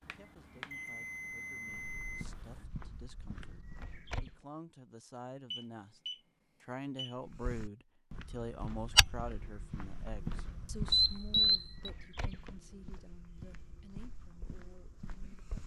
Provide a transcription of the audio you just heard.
Kip was dignified Quaker maid, stuffed to discomfort. He clung to the side of the nest, trying to help brood until he almost crowded her from the eggs. So small that you can conceal it under an apron or